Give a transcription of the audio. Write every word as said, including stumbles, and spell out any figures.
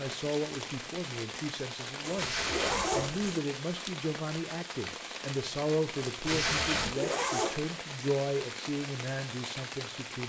I saw what was before me in two senses at once, and knew that it must be Giovanni acting, and the sorrow for the poor hunted wretch was turned to joy at seeing a man do something supremely noble.